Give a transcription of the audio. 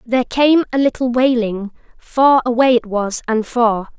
There came a little wailing, far away it was and far.